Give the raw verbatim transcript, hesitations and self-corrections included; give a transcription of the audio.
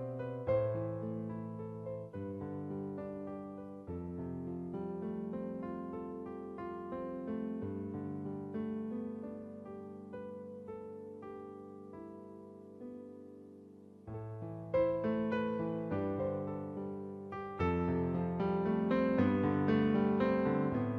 (no speech)